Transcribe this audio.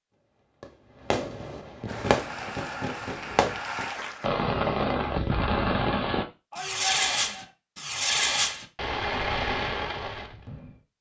(no speech)